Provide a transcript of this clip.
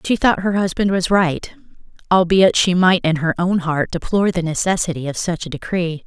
She thought her husband was right, albeit she might in her own heart deplore the necessity of such a decree.